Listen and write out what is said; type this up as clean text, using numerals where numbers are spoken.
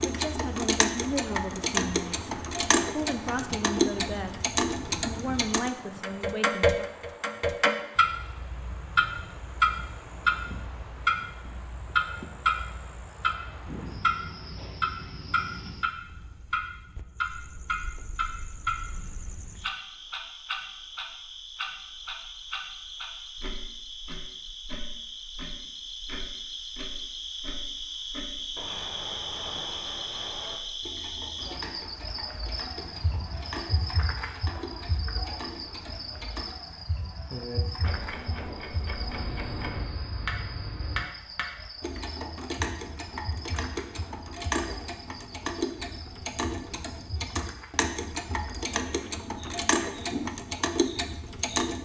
I just had one of those miserable seasons. Cold and frosty when you go to bed, and warm and lifeless when you waken.